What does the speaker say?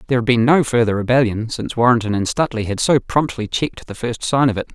There had been no further rebellion, since Warrenton and Stuteley had so promptly checked the first sign of it.